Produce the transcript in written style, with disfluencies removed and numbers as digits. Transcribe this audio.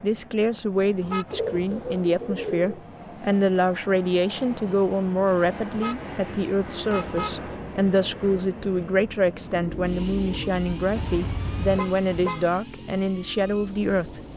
This clears away the heat screen in the atmosphere and allows radiation to go on more rapidly at the Earth's surface, and thus cools it to a greater extent when the moon is shining brightly than when it is dark and in the shadow of the Earth.